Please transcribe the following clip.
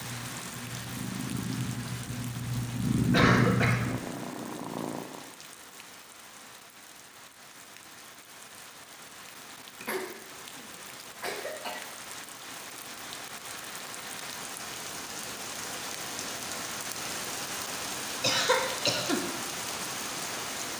(no speech)